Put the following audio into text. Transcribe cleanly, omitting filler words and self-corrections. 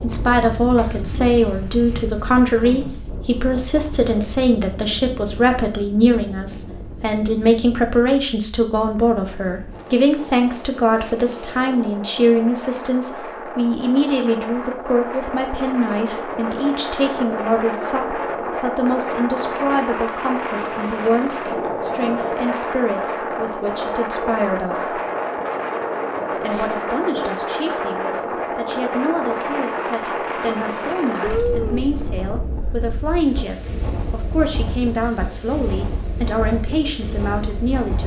In spite of all I could say or do to the contrary, he persisted in saying that the ship was rapidly nearing us, and in making preparations to go on board of her. Giving thanks to God for this timely and cheering assistance, we immediately drew the cork with my penknife, and each taking a moderate sup, felt the most indescribable comfort from the warmth, strength, and spirits with which it inspired us. And what astonished us chiefly was that she had no other sail set than her foremast and mainsail with a flying jib. Of course she came down but slowly, and our impatience amounted nearly to